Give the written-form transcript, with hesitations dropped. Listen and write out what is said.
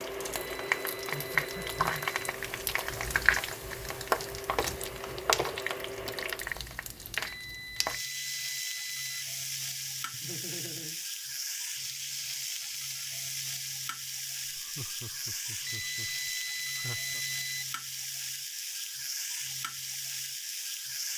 (no speech)